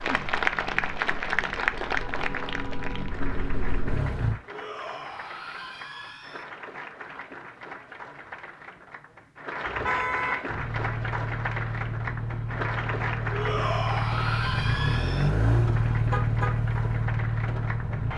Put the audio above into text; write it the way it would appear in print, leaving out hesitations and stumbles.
(no speech)